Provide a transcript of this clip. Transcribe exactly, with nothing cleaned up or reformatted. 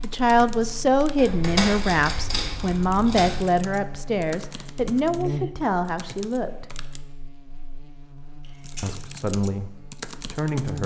The child was so hidden in her wraps when Mom Beck led her upstairs that no one could tell how she looked. Suddenly, turning to her,